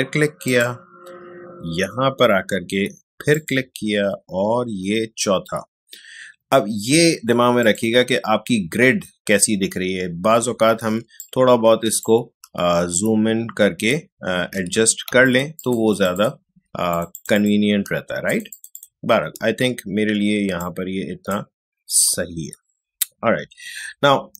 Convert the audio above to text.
Click किया, यहाँ पर आकर के फिर क्लिक किया और ये चौथा। अब ये दिमाग में रखिएगा कि आपकी ग्रिड कैसी दिख रही है। बाज़ औक़ात हम थोड़ा बहुत इसको जूम इन करके एडजस्ट कर लें तो वो ज़्यादा कन्वीनियंट रहता है, राइट। बहरहाल आई थिंक मेरे लिए यहाँ पर ये इतना सही है। Alright, now